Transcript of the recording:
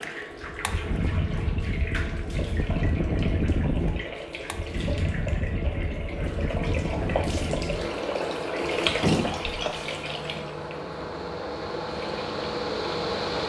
(no speech)